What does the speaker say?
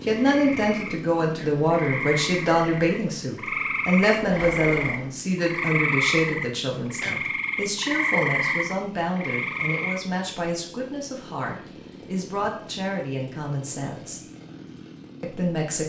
She had not intended to go into the water, but she had donned her bathing suit and left Mademoiselle alone, seated under the shade of the children's tent. His cheerfulness was unbounded, and it was matched by his goodness of heart, his broad charity and common sense. In Mexico.